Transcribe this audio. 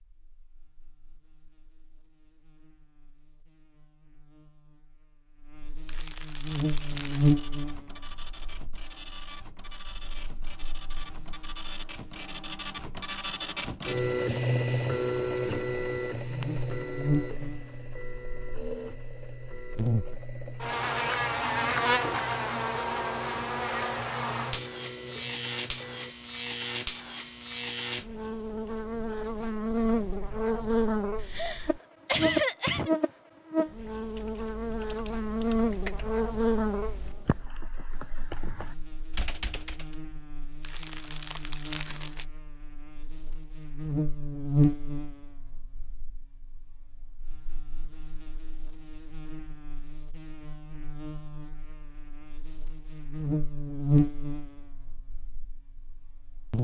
(no speech)